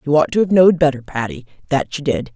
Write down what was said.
You ought to have knowed better, Patty, that you did.